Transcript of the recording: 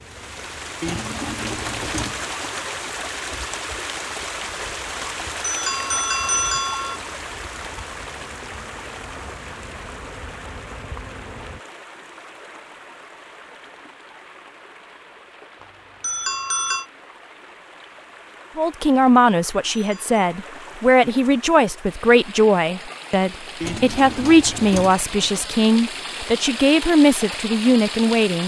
Told King Armanus what she had said, whereat he rejoiced with great joy, said, "It hath reached me, O auspicious king, that she gave her missive to the eunuch in waiting,